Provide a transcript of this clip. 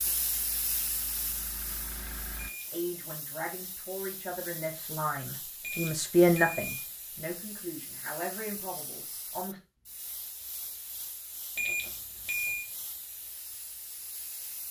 Age when dragons tore each other in their slime. You must fear nothing. No conclusion, however improbable.